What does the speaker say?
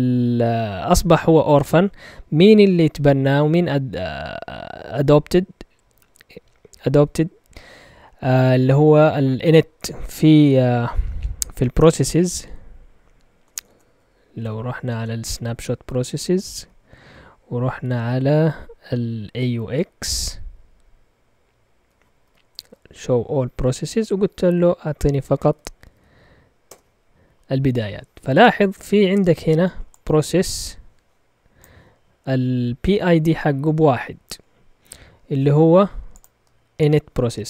أصبح هو أورفن. مين اللي تبناه ومين adopted اللي هو الانت في البروسيسز. لو رحنا على السناب شوت بروسيسز ورحنا على ال AUX show all processes وقلت له اعطيني فقط البدايات، فلاحظ في عندك هنا process ال PID حقه ب1 اللي هو init process.